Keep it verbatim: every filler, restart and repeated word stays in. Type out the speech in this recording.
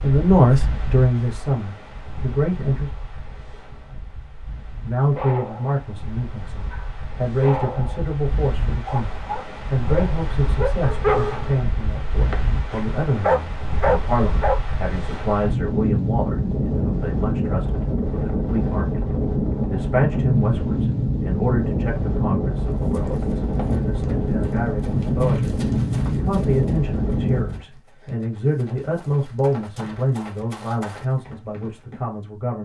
In the north, during this summer, the great enter Valkyrie of Marcus and Newcastle had raised a considerable force for the kingdom, and great hopes of success were entertained from that quarter. On the other hand, the Parliament, having supplied Sir William Waller, in whom they much trusted, with a complete army, dispatched him westwards in order to check the progress of the Romans. This panegyric exposure caught the attention of its hearers, and exerted the utmost boldness in blaming those violent counsels by which the Commons were governed.